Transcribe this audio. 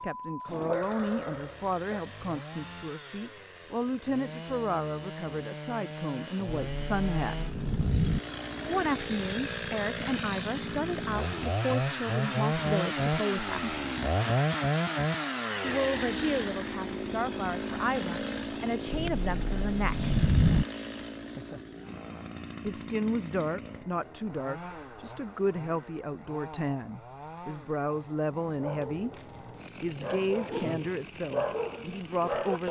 Captain Corleone and her father helped Constance to her feet, while Lieutenant Ferrara recovered a side comb and the white sun hat. One afternoon, Eric and Ivra started out to the fourth children's lost village to play with them. Go over here, little cast of starflowers for Ivra, and a chain of them for her neck. His skin was dark, not too dark, just a good healthy outdoor tan. His brows level and heavy, his gaze candor itself, and he dropped over